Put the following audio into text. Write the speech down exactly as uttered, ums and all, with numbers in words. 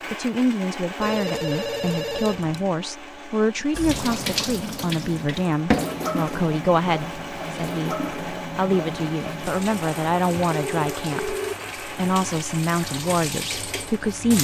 The two Indians who had fired at me and had killed my horse were retreating across the creek on a beaver dam. "Well, Cody, go ahead," said he. "I'll leave it to you, but remember that I don't want a dry camp. And also some mounted warriors who could see me